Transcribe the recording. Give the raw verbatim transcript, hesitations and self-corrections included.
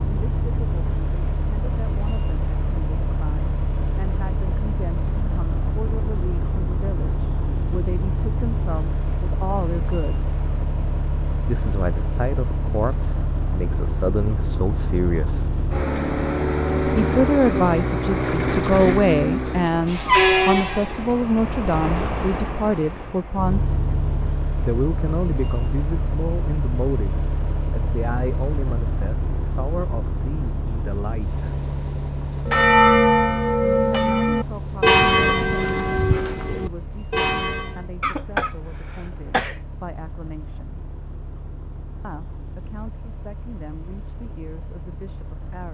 This difficulty is intended that one of them had committed a crime, and had been condemned to become the court of relief from the village, where they betook themselves with all their goods. This is why the sight of a corpse makes us suddenly so serious. He further advised the gypsies to go away, and on the festival of Notre Dame they departed for Pont. The will can only become visible in the motives, as the eye only manifests its power of seeing in the light. He had not himself possibly he was defeated, and a successor was appointed by acclamation. At last, accounts respecting them reached the ears of the Bishop of Paris.